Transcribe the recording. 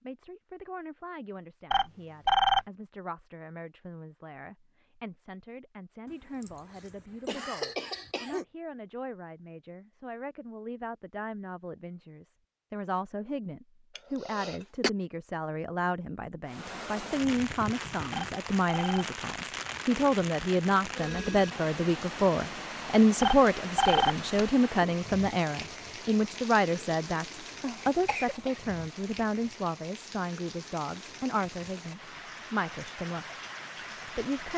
Made straight for the corner flag, you understand, he added, as Mr. Roster emerged from his lair, and centered, and Sandy Turnbull headed a beautiful goal. We're not here on a joyride, Major, so I reckon we'll leave out the dime novel adventures. There was also Hignett, who added to the meager salary allowed him by the bank by singing comic songs at the minor music halls. He told him that he had knocked them at the Bedford the week before, and in support of the statement showed him a cutting from the Era, in which the writer said that other acceptable terms were the Bounding Suaves, Steingruber's dogs, and Arthur Hignett. Mike wished him luck. But you've cut